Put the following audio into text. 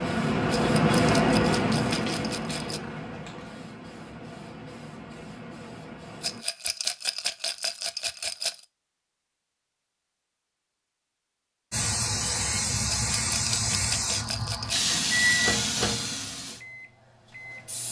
(no speech)